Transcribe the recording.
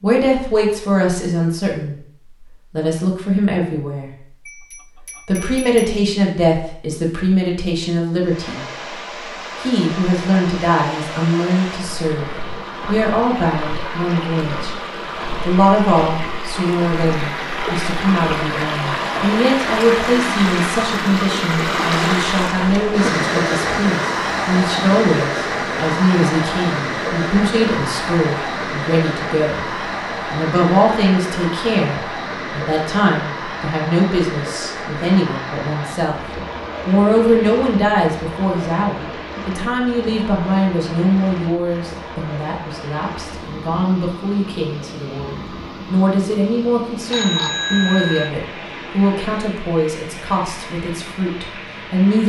Where death waits for us is uncertain. Let us look for him everywhere. The premeditation of death is the premeditation of liberty. He who has learned to die has unlearned to serve. We are all bound on a voyage. The lot of all, sooner or later, is to come out of the ground. And yet I will place you in such a condition as you shall have no reason to displease, and you should always, as near as you can, be booted and spurred and ready to go. And above all things take care, at that time, to have no business with anyone but oneself. Moreover, no one dies before his hour. The time you leave behind was no more yours than that was lapsed and gone before you came into the world. Nor does it any more concern you, unworthy of it, who will counterpoise its cost with its fruit, and neither